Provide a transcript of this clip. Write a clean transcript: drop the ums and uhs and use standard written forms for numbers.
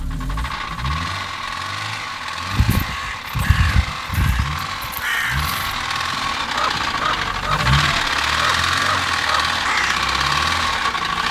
(no speech)